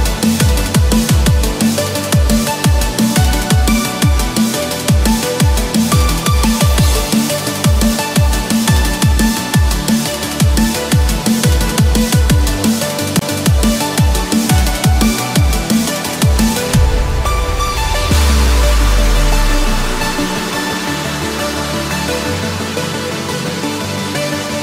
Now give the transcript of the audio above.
(no speech)